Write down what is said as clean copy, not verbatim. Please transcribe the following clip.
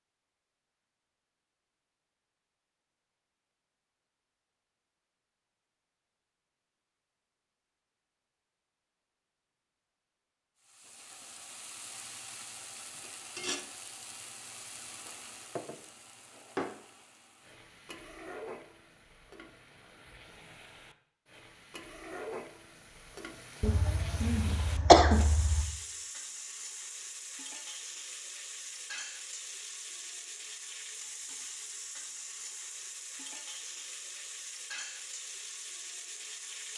(no speech)